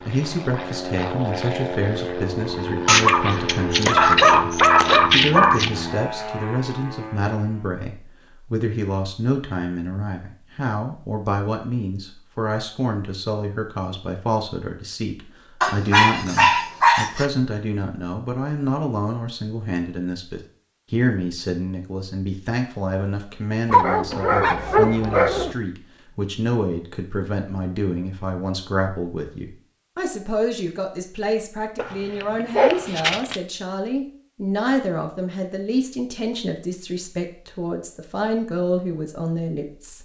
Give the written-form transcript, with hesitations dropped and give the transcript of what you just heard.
A hasty breakfast taken when such affairs of business as required prompt attention dispensed with, he directed his steps to the residence of Madeline Bray, whither he lost no time in arriving. How, or by what means (for I scorn to sully her cause by falsehood or deceit) I do not know. At present I do not know, but I am not alone or single handed in this business. "Hear me," said Nicholas, "and be thankful I have enough command over myself not to fling you into the street, which no aid could prevent my doing if I once grappled with you." "I suppose you've got this place practically in your own hands now," said Charlie. Neither of them had the least intention of disrespect towards the fine girl who was on their lips.